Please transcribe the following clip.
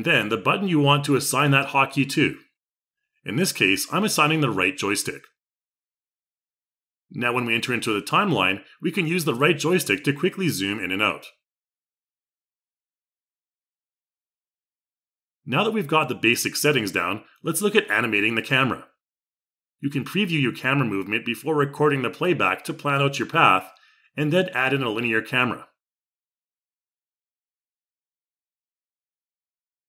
then the button you want to assign that hotkey to. In this case, I'm assigning the right joystick. Now when we enter into the timeline, we can use the right joystick to quickly zoom in and out. Now that we've got the basic settings down, let's look at animating the camera. You can preview your camera movement before recording the playback to plan out your path, and then add in a linear camera.